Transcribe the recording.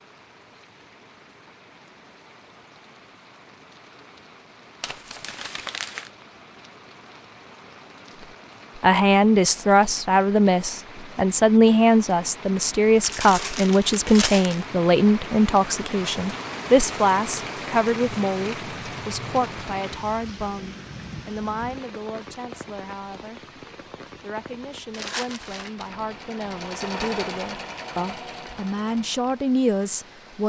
A hand is thrust out of the mist and suddenly hands us the mysterious cup in which is contained the latent intoxication. This flask, covered with mold, was corked by a tarred bung. In the mind of the Lord Chancellor, however, the recognition of Gwynplaine by Hardquanonne was indubitable. But a man short in years